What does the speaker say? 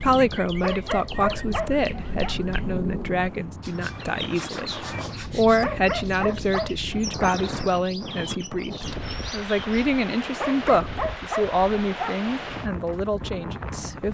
Polychrome might have thought Quox was dead had she not known that dragons do not die easily, or had she not observed his huge body swelling as he breathed. It was like reading an interesting book. You see all the new things and the little changes.